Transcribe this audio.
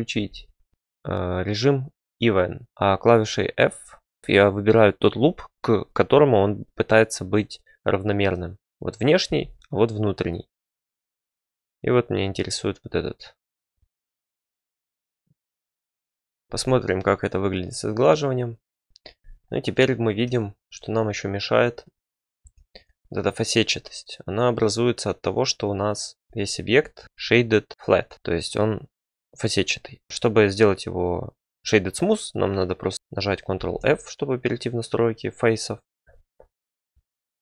включить режим Even. А клавишей F я выбираю тот луп, к которому он пытается быть равномерным. Вот внешний, а вот внутренний. И вот меня интересует вот этот. Посмотрим, как это выглядит с сглаживанием. Ну и теперь мы видим, что нам еще мешает вот эта фасетчатость. Она образуется от того, что у нас весь объект shaded flat, то есть он фасетчатый. Чтобы сделать его shaded smooth, нам надо просто нажать Ctrl-F, чтобы перейти в настройки фейсов.